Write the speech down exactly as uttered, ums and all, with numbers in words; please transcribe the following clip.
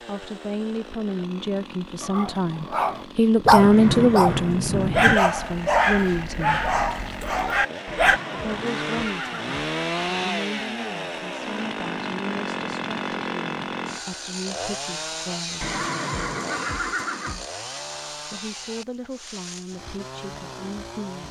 After vainly pulling and jerking for some time, he looked down into the water and saw a hideous face running at him. There was running to him, and made a noise and swam about in the most distracted way, uttering piteous cries. For he saw the little fly on the pink cheek of one finger.